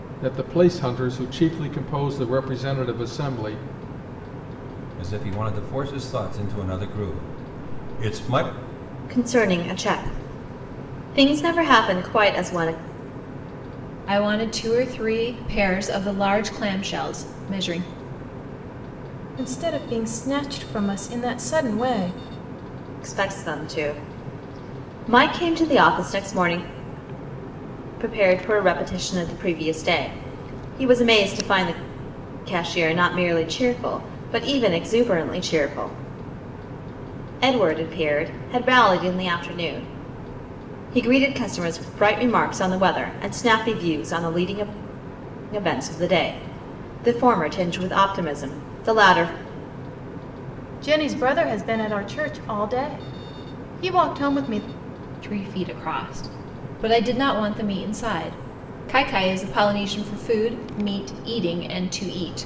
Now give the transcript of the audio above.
that the place hunters who chiefly compose the representative assembly, as if he wanted to force his thoughts into another groove. It's my... Concerning a check. Things never happened quite as one. I wanted 2 or 3 pairs of the large clamshells, measuring. Instead of being snatched from us in that sudden way. Expects them to. Mike came to the office next morning, prepared for a repetition of the previous day. He was amazed to find the cashier not merely cheerful, but even exuberantly cheerful. Edward, it appeared, had rallied in the afternoon. He greeted customers with bright remarks on the weather and snappy views on the leading events of the day, the former tinged with optimism, the latter... Jenny's brother has been at our church all day. He walked home with me 3 feet across, but I did not want the meat inside. Kai Kai is a Polynesian for food, meat, eating, and to eat.